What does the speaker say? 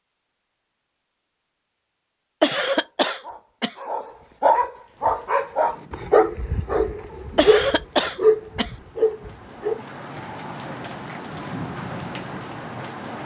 (no speech)